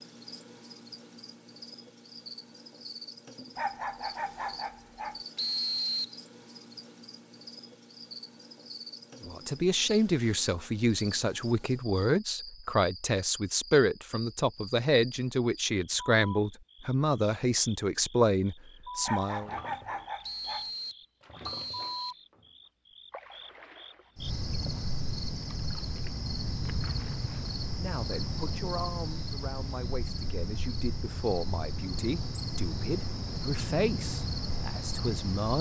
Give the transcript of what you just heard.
You ought to be ashamed of yourself for using such wicked words, cried Tess with spirit from the top of the hedge into which she had scrambled. Her mother hastened to explain, smiled. Now then, put your arms around my waist again as you did before, my beauty. Stupid. Her face, as 'twas mine.